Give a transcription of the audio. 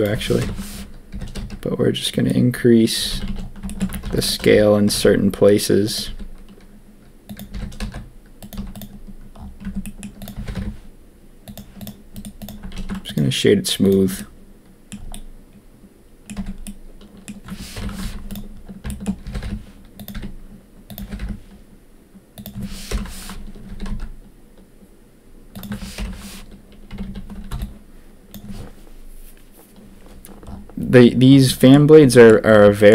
actually, but we're just going to increase the scale in certain places. I'm just going to shade it smooth. These fan blades are very